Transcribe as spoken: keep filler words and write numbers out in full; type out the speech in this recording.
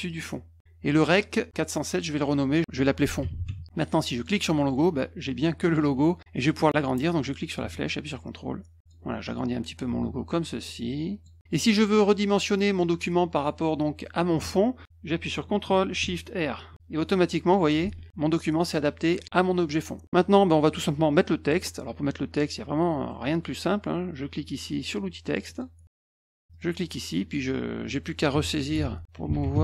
du fond. Et le rec quatre cent sept, je vais le renommer, je vais l'appeler fond. Maintenant, si je clique sur mon logo, bah, j'ai bien que le logo, et je vais pouvoir l'agrandir, donc je clique sur la flèche, j'appuie sur contrôle. Voilà, j'agrandis un petit peu mon logo comme ceci. Et si je veux redimensionner mon document par rapport donc à mon fond, j'appuie sur contrôle shift R. Et automatiquement, vous voyez, mon document s'est adapté à mon objet fond. Maintenant, ben, on va tout simplement mettre le texte. Alors pour mettre le texte, il n'y a vraiment rien de plus simple. Hein. Je clique ici sur l'outil texte. Je clique ici, puis je j'ai plus qu'à ressaisir pour mouvoir